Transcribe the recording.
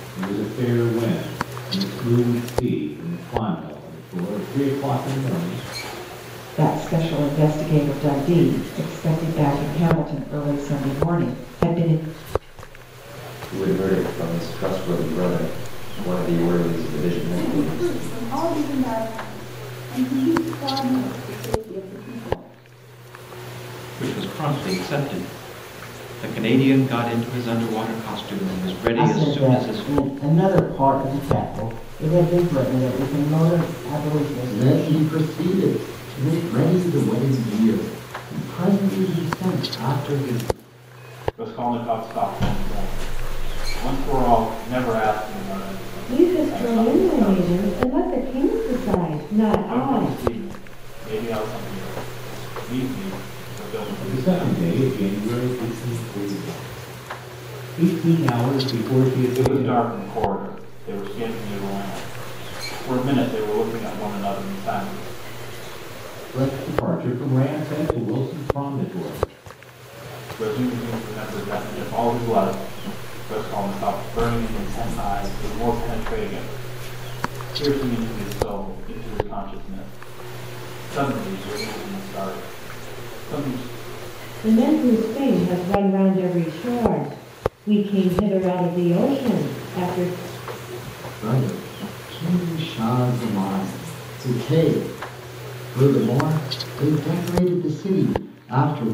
It was a fair win, and a smooth speed in the final before 3 o'clock in the morning. That Special Investigator Dundee, expected back in Hamilton early Sunday morning, had been in... You would have heard it from his trustworthy brother, one of the orderlies of the division headquarters. All these Americans, and he used far more for the safety of the people. Which was promptly accepted. The Canadian got into his underwater costume and was ready as soon as his... Another part of the chapel, it had been written that with a motor abolitionist. Then he proceeded to make ready the wedding gear, and presently he sent after his... Raskolnikov stopped him. Once for all, never asked him about it. You just throw in my neighbors and let the king decide, not I. Maybe I'll come here. Leave me. The second day of January 1841. 18 hours before she had... It was dark in the corridor. They were standing near the lamp. For a minute, they were looking at one another in silence. Fresh departure from Ramsay to Wilson's Promontory. Resumed remembered that if all was left, Raskolnikov, burning in his 10 eyes, was more penetrating, piercing into his soul, into his consciousness. Suddenly, the reason started. The men whose fame has run round every shore. We came hither out of the ocean after... Brother, King Shah Zaman, who came. Furthermore, they decorated the city after